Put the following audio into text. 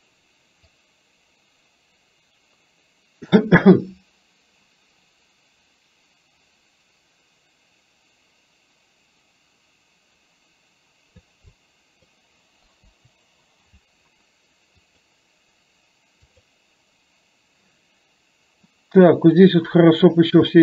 Так, вот здесь вот хорошо бы еще все